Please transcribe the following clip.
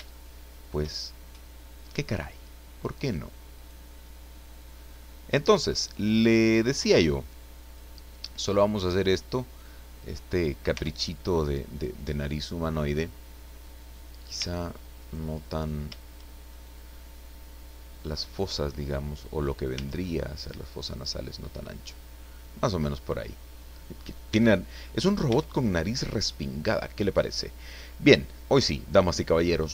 pues, qué caray, ¿por qué no? Entonces, le decía yo, solo vamos a hacer esto, este caprichito de nariz humanoide, quizá no tan las fosas, digamos, o lo que vendría a ser las fosas nasales, no tan ancho, más o menos por ahí. Es un robot con nariz respingada, ¿qué le parece? Bien, hoy sí, damas y caballeros,